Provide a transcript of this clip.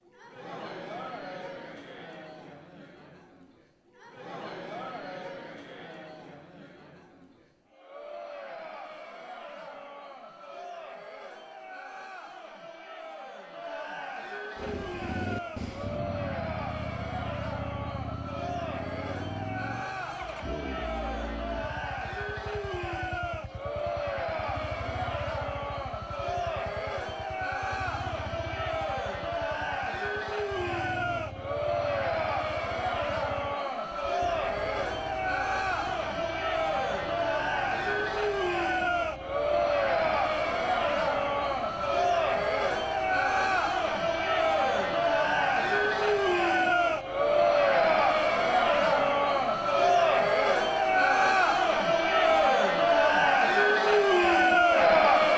(no speech)